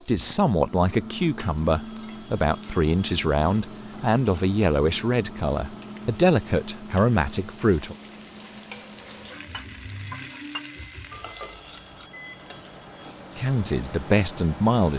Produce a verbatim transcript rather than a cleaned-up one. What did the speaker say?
It is somewhat like a cucumber, about three inches round and of a yellowish red colour, a delicate aromatic fruit. Counted the best and mildest